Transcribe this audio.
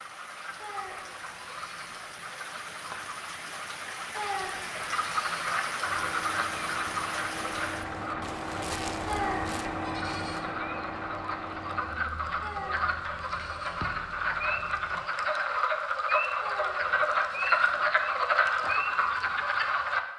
(no speech)